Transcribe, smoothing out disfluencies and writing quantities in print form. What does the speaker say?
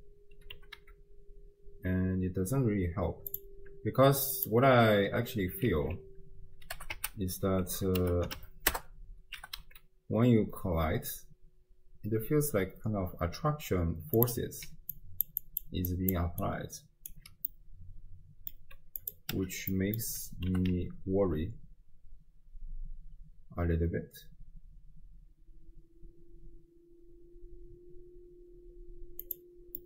and it doesn't really help, because what I actually feel is that when you collide, it feels like kind of attraction forces is being applied, which makes me worry a little bit.